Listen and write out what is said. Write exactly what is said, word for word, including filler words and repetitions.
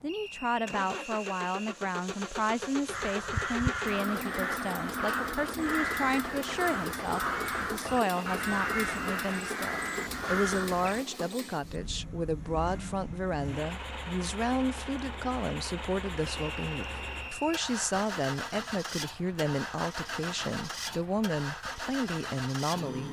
Then you trod about for a while on the ground comprising the space between the tree and the heap of stones, like a person who is trying to assure himself that the soil has not recently been disturbed. It was a large double cottage with a broad front veranda whose round fluted columns supported the sloping roof. Before she saw them, Edna could hear them in altercation. The woman, plainly an anomaly,